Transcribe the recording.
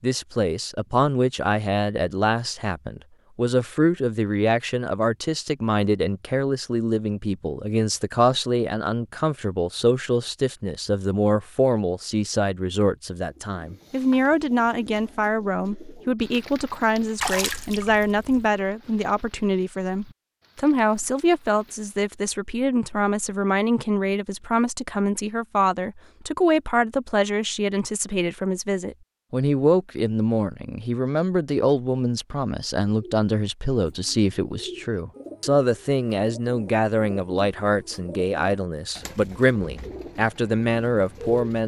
This place, upon which I had at last happened, was a fruit of the reaction of artistic-minded and carelessly living people against the costly and uncomfortable social stiffness of the more formal seaside resorts of that time. If Nero did not again fire Rome, he would be equal to crimes as great and desire nothing better than the opportunity for them. Somehow, Silvia felt as if this repeated promise of reminding Kinraid of his promise to come and see her father took away part of the pleasure she had anticipated from his visit. When he woke in the morning, he remembered the old woman's promise and looked under his pillow to see if it was true. He saw the thing as no gathering of light hearts and gay idleness, but grimly, after the manner of poor men